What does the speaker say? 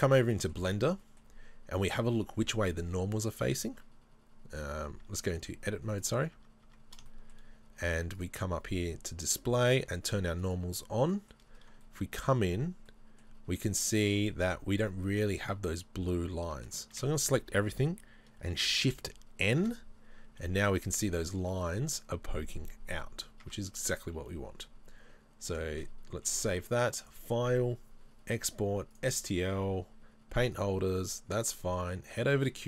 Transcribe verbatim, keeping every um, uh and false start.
come over into Blender and we have a look which way the normals are facing. Um, let's go into edit mode, sorry. And we come up here to display and turn our normals on. If we come in, we can see that we don't really have those blue lines. So I'm going to select everything and shift N, and now we can see those lines are poking out, which is exactly what we want. So let's save that. File, export, S T L, paint holders, that's fine. Head over to Q